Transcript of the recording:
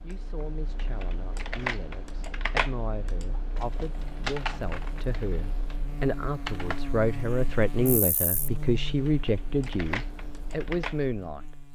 You saw Miss Challoner and Lennox, admired her, offered yourself to her, and afterwards wrote her a threatening letter because she rejected you. It was moonlight.